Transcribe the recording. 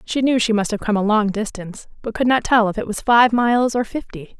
She knew she must have come a long distance, but could not tell if it was 5 miles or 50.